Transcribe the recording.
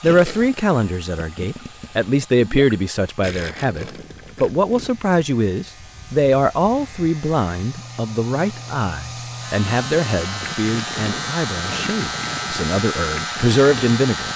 There are 3 calendars at our gate. At least they appear to be such by their habit. But what will surprise you is, they are all 3 blind of the right eye, and have their heads, beards, and eyebrows shaved. It's another herb, preserved in vinegar.